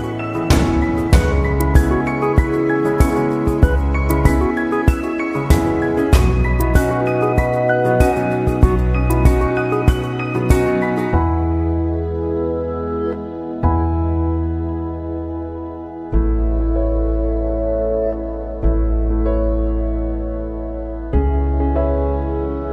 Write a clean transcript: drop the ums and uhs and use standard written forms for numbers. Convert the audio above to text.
(no speech)